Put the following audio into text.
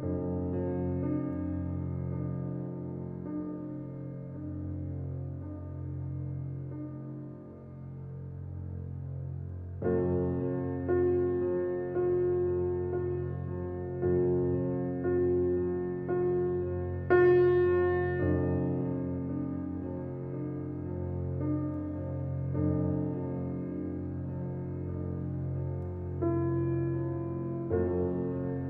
(no speech)